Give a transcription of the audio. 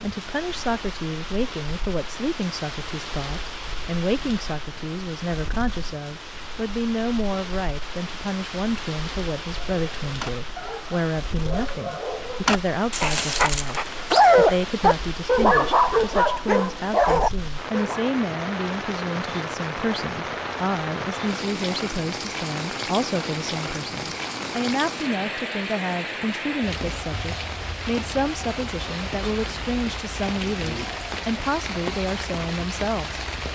and to punish Socrates waking for what sleeping Socrates thought, and waking Socrates was never conscious of, would be no more right than to punish one twin for what his brother twin did, whereof he knew nothing, because their outsides were so like, that they could not be distinguished till such twins have been seen, and the same man being presumed to be the same person, I is easily here supposed to stand also for the same person. I am apt enough to think I have, in treating of this subject, made some suppositions that will look strange to some readers, and possibly they are so in themselves.